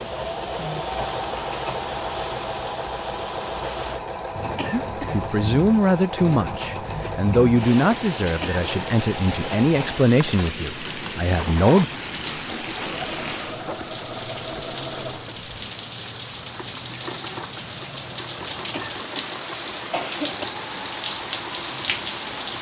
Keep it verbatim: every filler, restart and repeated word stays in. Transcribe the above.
You presume rather too much, and though you do not deserve that I should enter into any explanation with you, I have no...